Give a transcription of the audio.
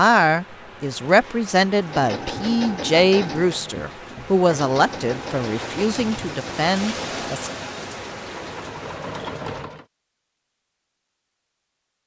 R is represented by P.J. Brewster, who was elected for refusing to defend the